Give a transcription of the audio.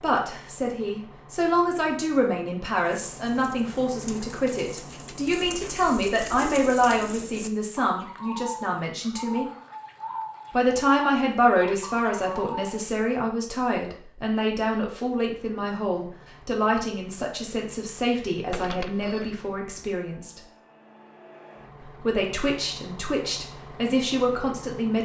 "But," said he, "so long as I do remain in Paris, and nothing forces me to quit it, do you mean to tell me that I may rely on receiving the sum you just now mentioned to me?" By the time I had burrowed as far as I thought necessary I was tired, and lay down at full length in my hole, delighting in such a sense of safety as I had never before experienced. Where they twitched and twitched, as if she were constantly